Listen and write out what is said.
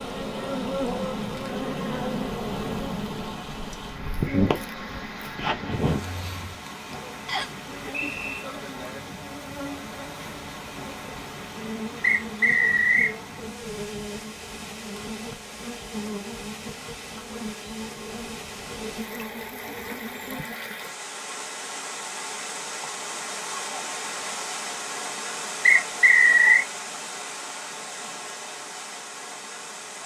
(no speech)